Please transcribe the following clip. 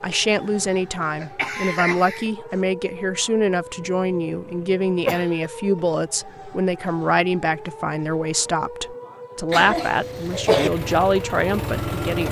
I shan't lose any time, and if I'm lucky, I may get here soon enough to join you in giving the enemy a few bullets when they come riding back to find their way stopped. To laugh at, unless you feel jolly triumphant in getting